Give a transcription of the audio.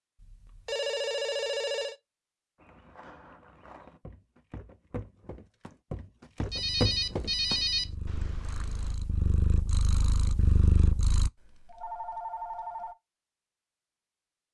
(no speech)